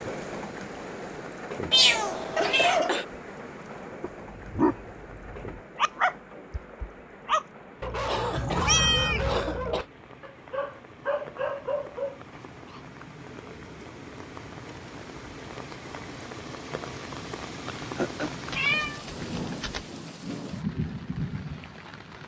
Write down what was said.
(no speech)